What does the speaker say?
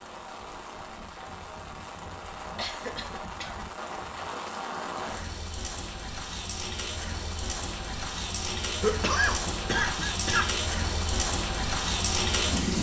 (no speech)